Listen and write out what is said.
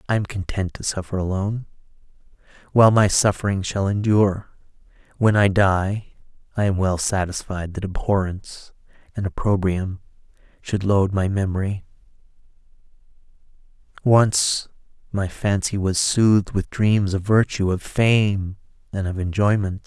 I am content to suffer alone, while my suffering shall endure. When I die, I am well satisfied that abhorrence and opprobrium should load my memory. Once my fancy was soothed with dreams of virtue, of fame, and of enjoyment.